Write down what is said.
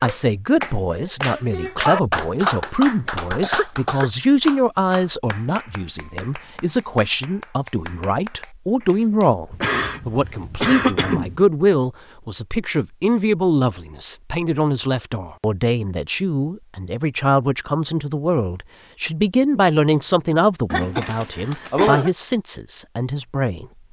I say good boys, not merely clever boys or prudent boys, because using your eyes or not using them is a question of doing right or doing wrong. But what completely won my goodwill was a picture of enviable loveliness painted on his left arm, ordained that you, and every child which comes into the world, should begin by learning something of the world about him by his senses and his brain.